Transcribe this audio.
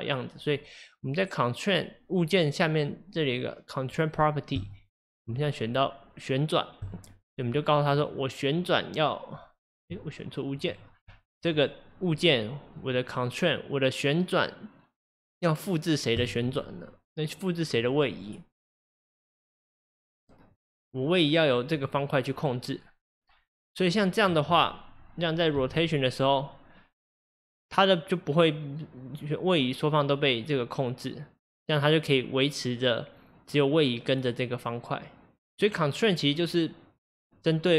样子。所以我们在 constraint 物件下面这里有一个 constraint property， 我们现在选到旋转，我们就告诉他说，我旋转要，我选错物件，这个物件我的 constraint 我的旋转要复制谁的旋转呢？那复制谁的位移？我位移要由这个方块去控制。所以像这样的话，这样在 rotation 的时候，它的就不会位移缩放都被这个控制，这样它就可以维持着只有位移跟着这个方块。所以 constraint 其实就是针对